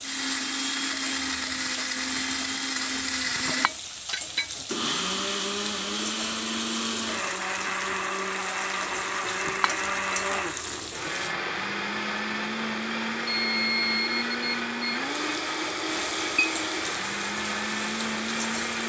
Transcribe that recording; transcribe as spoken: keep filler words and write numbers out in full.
(no speech)